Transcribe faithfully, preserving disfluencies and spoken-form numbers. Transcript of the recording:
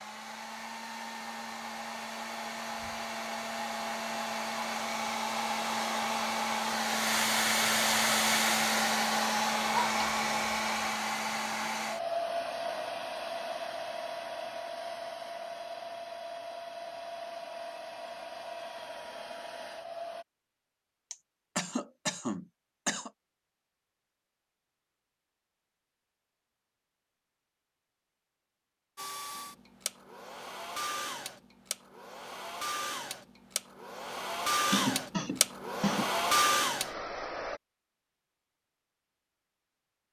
(no speech)